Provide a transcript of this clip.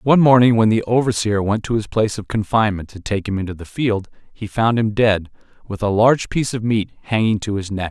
One morning when the overseer went to his place of confinement to take him into the field, he found him dead, with a large piece of meat hanging to his neck.